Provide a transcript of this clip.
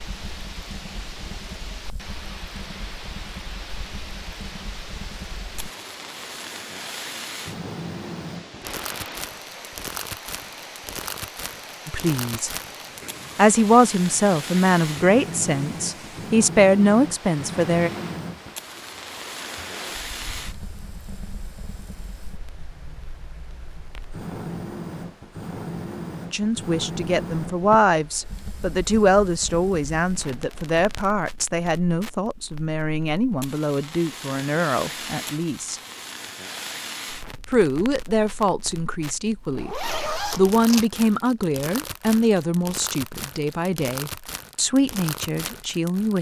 Please. As he was himself a man of great sense, he spared no expense for their... merchants wished to get them for wives, but the two eldest always answered that for their parts they had no thoughts of marrying anyone below a duke or an earl, at least. True, their faults increased equally. The one became uglier, and the other more stupid day by day. Sweet-natured, she only wished